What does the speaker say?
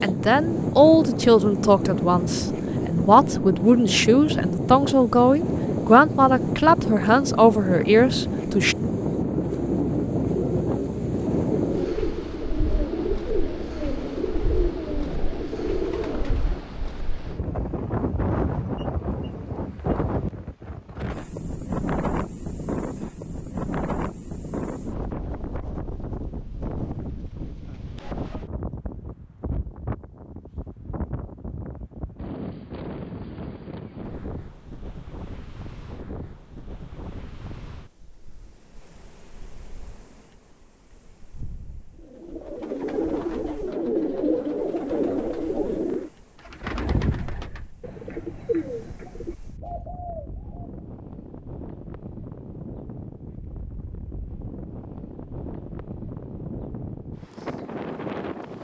And then all the children talked at once, and what with wooden shoes and the tongues all going, Grandmother clapped her hands over her ears to